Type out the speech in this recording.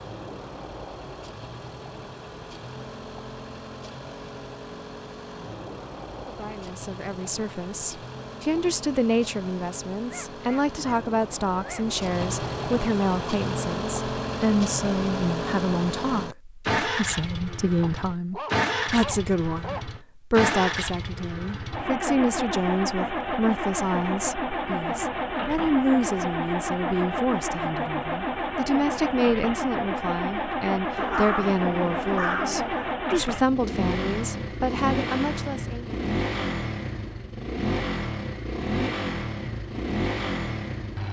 The brightness of every surface. She understood the nature of investments and liked to talk about stocks and shares with her male acquaintances. And so you had a long talk, he said, to gain time. That's a good one, burst out the secretary, fixing Mr. Jones with mirthless eyes. Yes, let him lose his money instead of being forced to hand it over. The domestic made insolent reply, and there began a war of words. This resembled Fanny's, but had a much less angry.